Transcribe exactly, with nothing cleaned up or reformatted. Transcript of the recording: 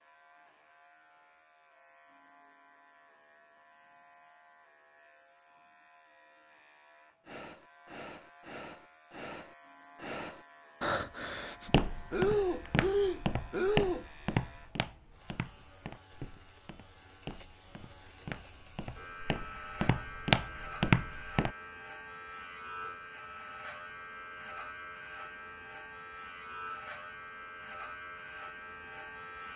(no speech)